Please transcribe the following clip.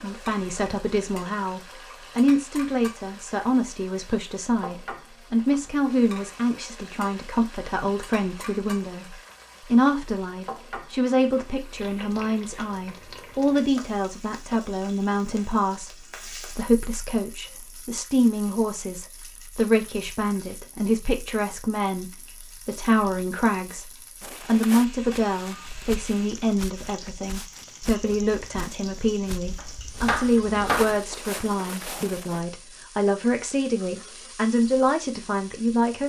Fanny set up a dismal howl. An instant later Sir Honesty was pushed aside, and Miss Calhoun was anxiously trying to comfort her old friend through the window. In afterlife, she was able to picture in her mind's eye all the details of that tableau on the mountain pass: the hopeless coach, the steaming horses, the rakish bandit and his picturesque men, the towering crags, and the mite of a girl facing the end of everything. Beverly looked at him appealingly. Utterly without words to reply, he replied, "I love her exceedingly, and am delighted to find that you like her